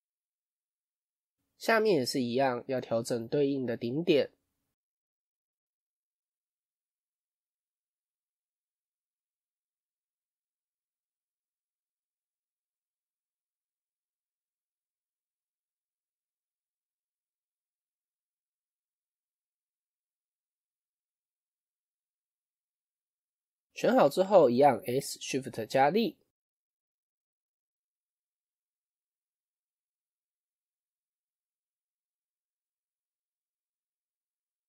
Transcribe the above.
下面也是一样，要调整对应的顶点。选好之后，一样 S-Shift 加力。